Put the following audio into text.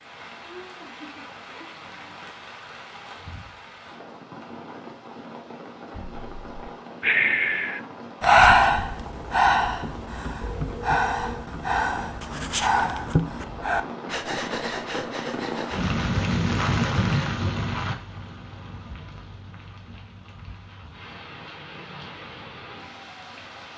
(no speech)